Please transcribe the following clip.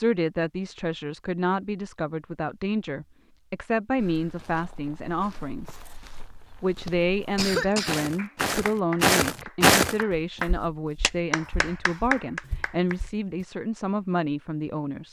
asserted that these treasures could not be discovered without danger, except by means of fastings and offerings, which they and their brethren could alone make, in consideration of which they entered into a bargain, and received a certain sum of money from the owners.